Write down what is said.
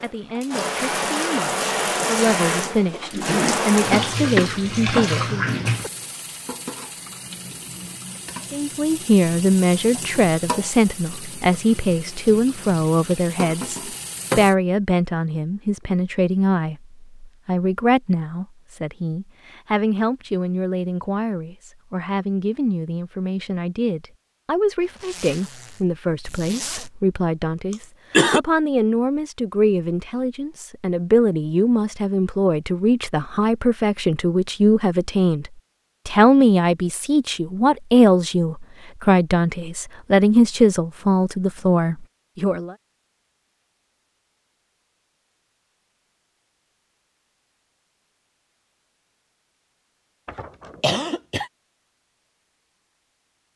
At the end of 15 months, the level was finished, and the excavation completed. Distinctly hear the measured tread of the sentinel as he paced to and fro over their heads. Baria bent on him his penetrating eye. "I regret now," said he, "having helped you in your late inquiries, or having given you the information I did." "I was reflecting, in the first place," replied Dantes, "upon the enormous degree of intelligence and ability you must have employed to reach the high perfection to which you have attained." "Tell me, I beseech you, what ails you?" cried Dantes, letting his chisel fall to the floor. "Your life."